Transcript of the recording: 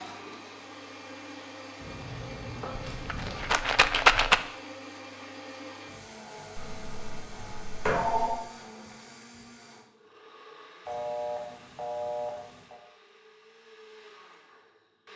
(no speech)